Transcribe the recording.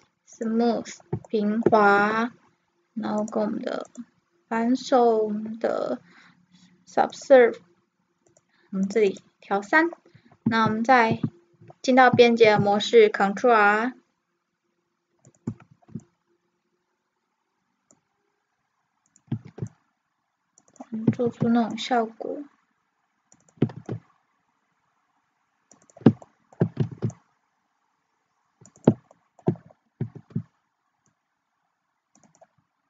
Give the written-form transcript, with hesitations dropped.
smooth 平滑，然后跟我们的反手，我们的 subserve， 我们这里调3，那我们再进到编辑的模式 Ctrl R， 我们做出那种效果。